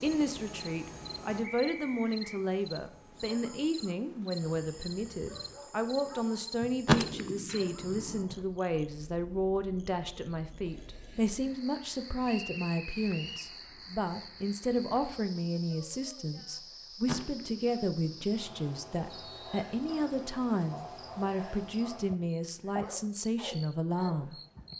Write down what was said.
In this retreat, I devoted the morning to labour, but in the evening, when the weather permitted, I walked on the stony beach of the sea to listen to the waves as they roared and dashed at my feet. They seemed much surprised at my appearance, but, instead of offering me any assistance, whispered together with gestures that, at any other time, might have produced in me a slight sensation of alarm.